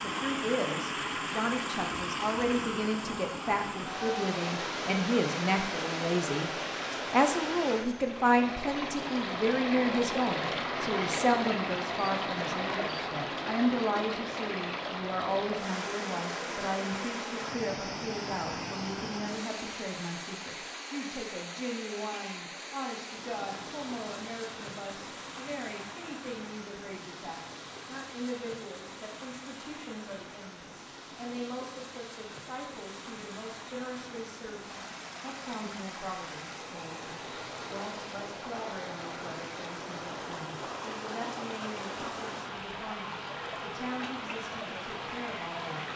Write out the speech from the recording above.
The truth is, Johnny Chuck was already beginning to get fat with good living, and he is naturally lazy. As a rule, he can find plenty to eat very near his home, so he seldom goes far from his neighbors. I am delighted to see you are always hungry and lost, but I entreat you to clear up or feel doubt, for you could never have betrayed my secret. You take a genuine, honest to God, Homer American of us to marry anything these outrageous acts. Not individuals, but institutions are the enemies, and they most afflicted trifles who would most generously serve them. That sounds more probable, Mr. Coldwater. Well, let's collaborate on this letter so we can get it done. We will have to name the accomplice who did harm you. The town's existence will take care of all that.